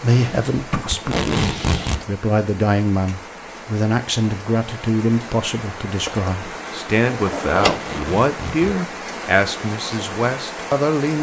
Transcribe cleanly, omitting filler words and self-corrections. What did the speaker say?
"May Heaven prosper you," replied the dying man, with an accent of gratitude impossible to describe. "Stand without what, dear?" asked Mrs. West.